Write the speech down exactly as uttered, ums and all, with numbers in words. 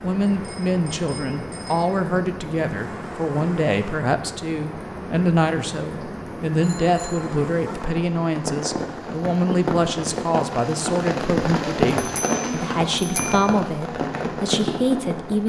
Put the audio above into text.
Women, men, children, all were herded together for one day, perhaps two, and a night or so, and then death would obliterate the petty annoyances, the womanly blushes caused by the sordid propinquity. And had she become of it, that she hated even